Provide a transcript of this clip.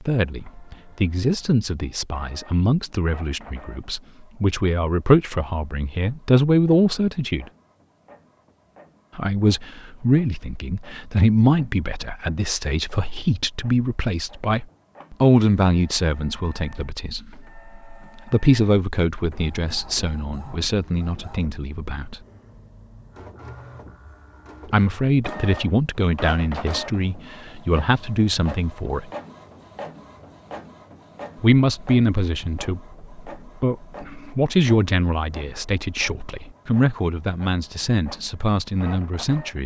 Thirdly, the existence of these spies amongst the revolutionary groups, which we are reproached for harbouring here, does away with all certitude. I was really thinking that it might be better at this stage for Heat to be replaced by old and valued servants will take liberties. The piece of overcoat with the address sewn on was certainly not a thing to leave about. I'm afraid that if you want to go down in history, you will have to do something for it. We must be in a position to... Well, what is your general idea, stated shortly? Some record of that man's descent surpassed in the number of centuries